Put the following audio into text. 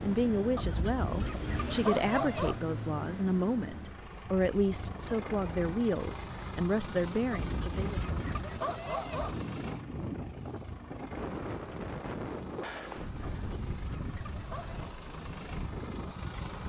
and being a witch as well, she could abrogate those laws in a moment, or at least so clog their wheels and rust their bearings that they would...